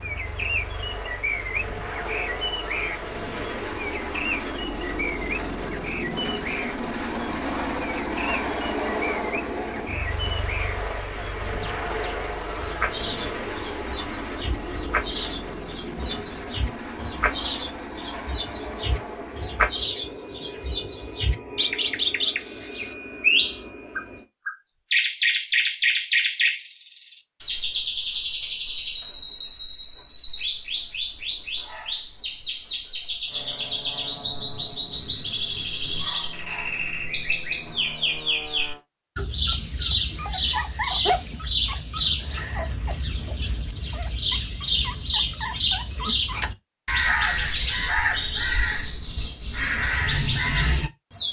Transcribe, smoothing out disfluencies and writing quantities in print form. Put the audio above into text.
(no speech)